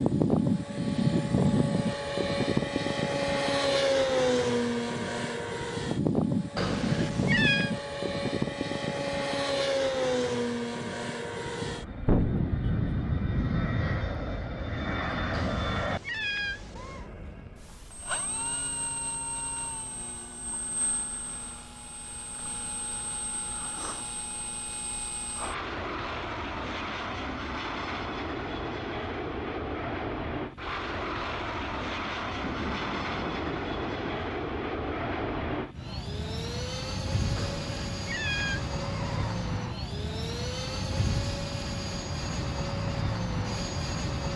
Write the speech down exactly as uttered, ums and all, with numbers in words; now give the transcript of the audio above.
(no speech)